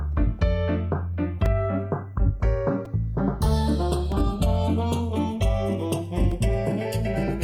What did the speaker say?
(no speech)